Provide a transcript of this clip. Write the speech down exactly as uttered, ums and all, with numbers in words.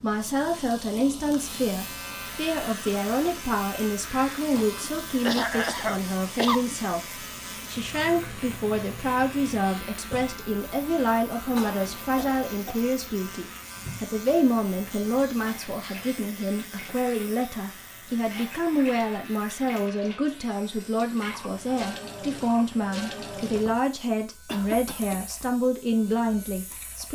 Marcella felt an instant's fear, fear of the ironic power in the sparkling look so keenly fixed on her offending self. She shrank before the proud reserve expressed in every line of her mother's fragile, imperious beauty. At the very moment when Lord Maxwell had written him a querying letter, he had become aware that Marcella was on good terms with Lord Maxwell's heir, deformed man, with a large head and red hair, stumbled in blindly,